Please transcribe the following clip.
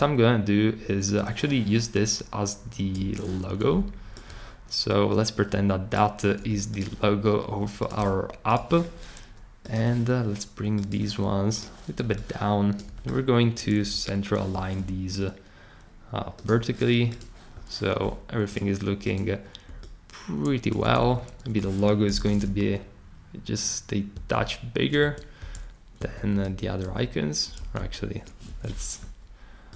What I'm gonna do is actually use this as the logo. So let's pretend that that is the logo of our app. And let's bring these ones a little bit down. We're going to center align these vertically. So everything is looking pretty well. Maybe the logo is going to be just a touch bigger than the other icons. Or actually, let's